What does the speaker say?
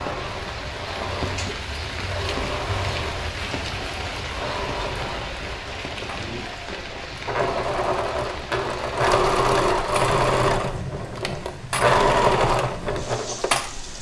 (no speech)